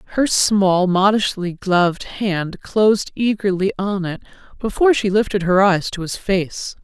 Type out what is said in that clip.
Her small, modestly gloved hand closed eagerly on it before she lifted her eyes to his face.